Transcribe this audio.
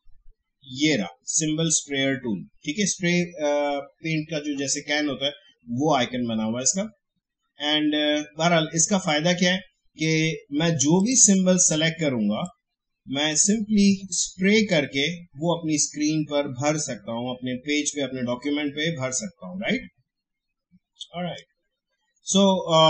ये रहा symbol sprayer tool, ठीक है। स्प्रे पेंट का जो जैसे कैन होता है वो आइकन बना हुआ है इसका। एंड बहरहाल इसका फायदा क्या है कि मैं जो भी सिंबल सेलेक्ट करूंगा मैं सिंपली स्प्रे करके वो अपनी स्क्रीन पर भर सकता हूं, अपने पेज पे, अपने डॉक्यूमेंट पे भर सकता हूं, राइट। ऑलराइट, सो